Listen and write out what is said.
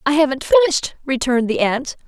"I haven't finished," returned the ant.